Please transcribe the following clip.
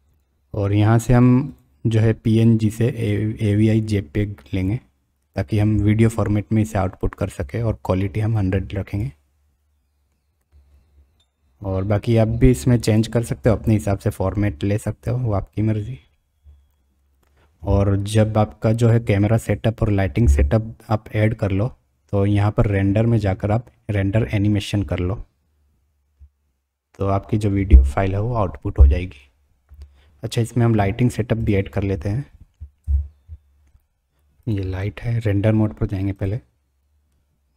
और यहाँ से हम जो है PNG से AVI JPEG लेंगे ताकि हम वीडियो फॉर्मेट में इसे आउटपुट कर सके, और क्वालिटी हम 100 रखेंगे। और बाकी आप भी इसमें चेंज कर सकते हो, अपने हिसाब से फॉर्मेट ले सकते हो, वो आपकी मर्ज़ी। और जब आपका जो है कैमरा सेटअप और लाइटिंग सेटअप आप ऐड कर लो तो यहाँ पर रेंडर में जाकर आप रेंडर एनिमेशन कर लो, तो आपकी जो वीडियो फाइल है वो आउटपुट हो जाएगी। अच्छा, इसमें हम लाइटिंग सेटअप भी ऐड कर लेते हैं। ये लाइट है, रेंडर मोड पर जाएंगे पहले,